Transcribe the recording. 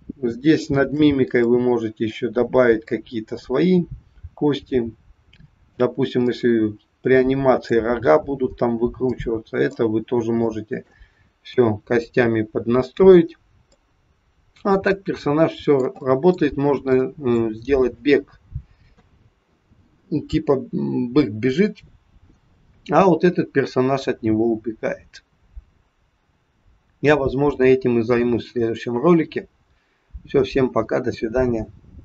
Здесь над мимикой вы можете еще добавить какие-то свои кости. Допустим, если при анимации рога будут там выкручиваться, это вы тоже можете все костями поднастроить. А так персонаж все работает. Можно сделать бег. Типа бык бежит, а вот этот персонаж от него убегает. Я, возможно, этим и займусь в следующем ролике. Все, всем пока, до свидания.